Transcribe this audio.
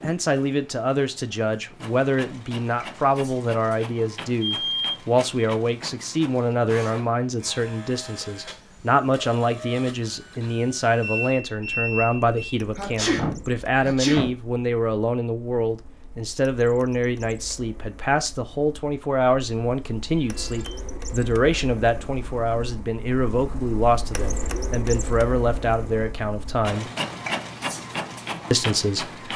Hence I leave it to others to judge, whether it be not probable that our ideas do, whilst we are awake, succeed one another in our minds at certain distances, not much unlike the images in the inside of a lantern turned round by the heat of a candle. But if Adam and Eve, when they were alone in the world, instead of their ordinary night's sleep, had passed the whole 24 hours in one continued sleep, the duration of that 24 hours had been irrevocably lost to them, and been forever left out of their account of time distances,